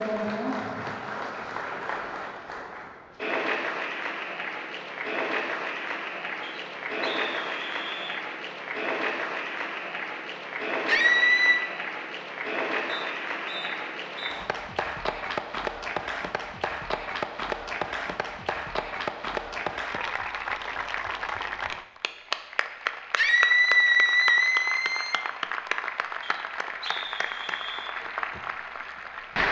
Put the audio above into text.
(no speech)